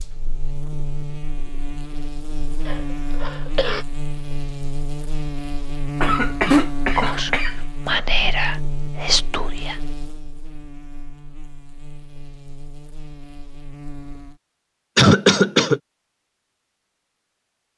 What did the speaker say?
Manera estudia.